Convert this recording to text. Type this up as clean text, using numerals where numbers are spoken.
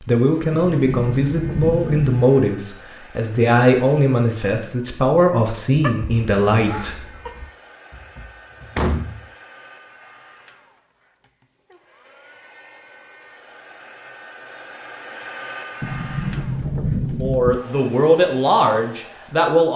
The will can only become visible in the motives, as the eye only manifests its power of seeing in the light. For the world at large, that will